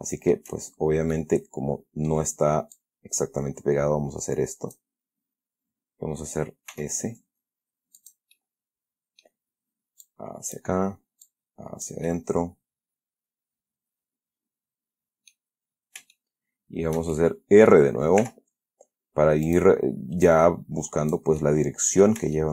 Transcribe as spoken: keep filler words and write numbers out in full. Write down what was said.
Así que, pues, obviamente, como no está exactamente pegado, vamos a hacer esto. Vamos a hacer S. Hacia acá, hacia adentro. Y vamos a hacer R de nuevo, para ir ya buscando, pues, la dirección que lleva